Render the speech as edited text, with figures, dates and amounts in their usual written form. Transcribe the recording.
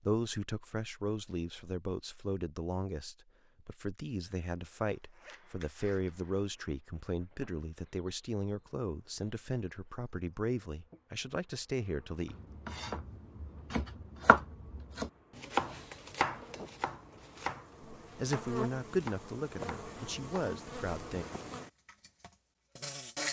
Those who took fresh rose leaves for their boats floated the longest, but for these they had to fight, for the fairy of the rose tree complained bitterly that they were stealing her clothes and defended her property bravely. I should like to stay here till the... As if we were not good enough to look at her, and she was, the crowd think.